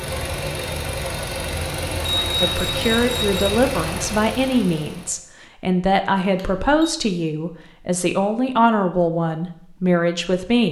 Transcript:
had procured your deliverance by any means, and that I had proposed to you, as the only honorable one, marriage with me.